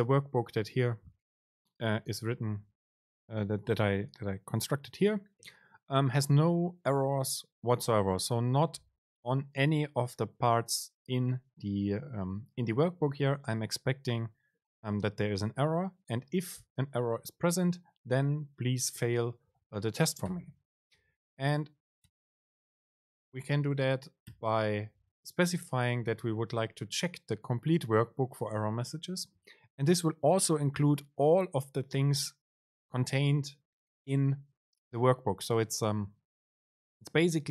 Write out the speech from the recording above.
workbook that here is written, that I constructed here, has no errors whatsoever. So not on any of the parts in the workbook here, I'm expecting that there is an error, and if an error is present, then please fail the test for me. And we can do that by specifying that we would like to check the complete workbook for error messages. And this will also include all of the things contained in the workbook. So it's basically